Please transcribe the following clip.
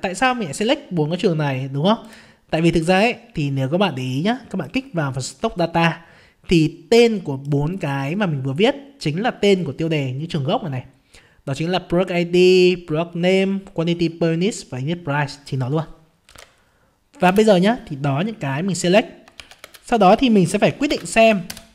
tại sao mình lại select 4 cái trường này, đúng không? Tại vì thực ra ấy, thì nếu các bạn để ý nhá, các bạn kích vào phần stock data thì tên của 4 cái mà mình vừa viết chính là tên của tiêu đề như trường gốc này. Đó chính là product ID, product name, quantity per unit và unit price, thì nó luôn. Và bây giờ nhá, thì đó những cái mình select. Sau đó thì mình sẽ phải quyết định xem